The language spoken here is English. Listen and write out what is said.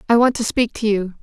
I want to speak to you.